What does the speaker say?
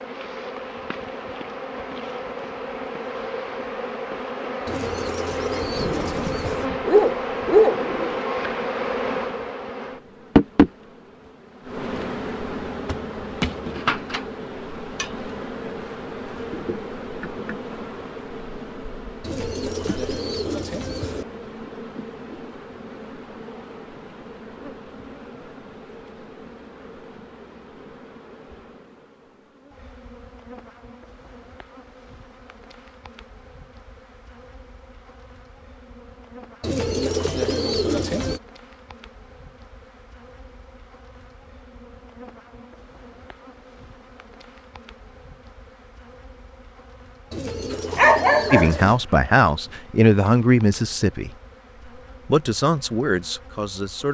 Ooh, ooh. Let's see. Let's see. Leaving house by house into the hungry Mississippi. Montessan's words caused a sort